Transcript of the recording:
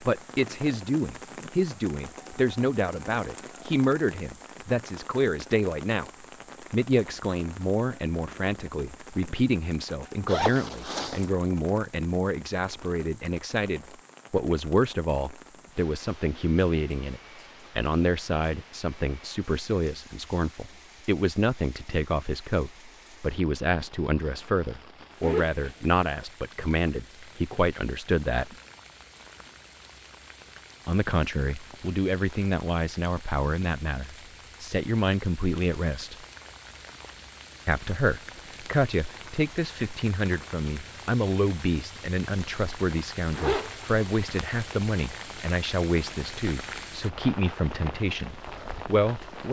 But it's his doing. His doing. There's no doubt about it. He murdered him. That's as clear as daylight now." Mitya exclaimed more and more frantically, repeating himself incoherently and growing more and more exasperated and excited. What was worst of all, there was something humiliating in it, and on their side, something supercilious and scornful. It was nothing to take off his coat, but he was asked to undress further, or rather, not asked but commanded. He quite understood that. "On the contrary, we'll do everything that lies in our power in that matter. Set your mind completely at rest." Half to her. "Katya, take this 1,500 from me. I'm a low beast and an untrustworthy scoundrel, for I've wasted half the money, and I shall waste this too, so keep me from temptation." Well,